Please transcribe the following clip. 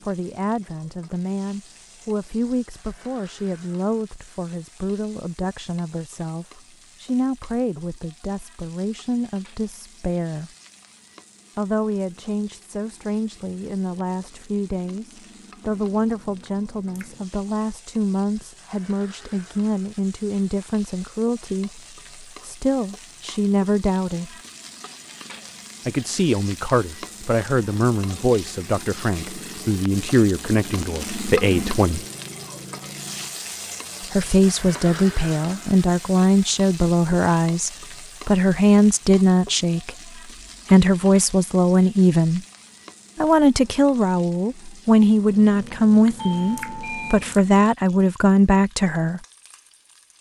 for the advent of the man who a few weeks before she had loathed for his brutal abduction of herself, she now prayed with the desperation of despair. Although he had changed so strangely in the last few days, though the wonderful gentleness of the last 2 months had merged again into indifference and cruelty, still she never doubted. I could see only Carter, but I heard the murmuring voice of Dr. Frank through the interior connecting door, the A-20. Her face was deadly pale, and dark lines showed below her eyes, but her hands did not shake, and her voice was low and even. I wanted to kill Raoul when he would not come with me, but for that I would have gone back to her.